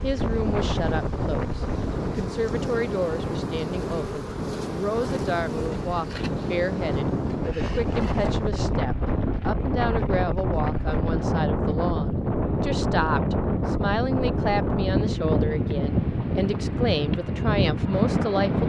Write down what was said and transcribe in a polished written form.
His room was shut up close. The conservatory doors were standing open. Rosa Darby was walking, bareheaded, with a quick, impetuous step, up and down a gravel walk on one side of the lawn. Victor stopped, smilingly clapped me on the shoulder again, and exclaimed with a triumph most delightful